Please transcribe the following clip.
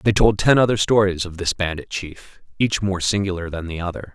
They told 10 other stories of this bandit chief, each more singular than the other.